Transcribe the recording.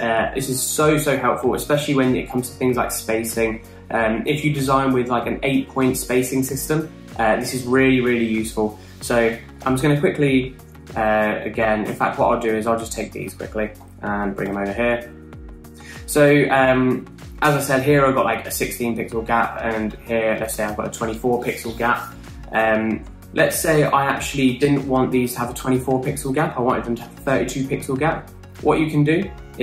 This is so helpful, especially when it comes to things like spacing. If you design with like an 8-point spacing system, this is really useful. So I'm just going to quickly, again, in fact what I'll do is I'll just take these quickly and bring them over here. So as I said, here I've got like a 16 pixel gap, and here let's say I've got a 24 pixel gap. Let's say I actually didn't want these to have a 24 pixel gap, I wanted them to have a 32 pixel gap. What you can do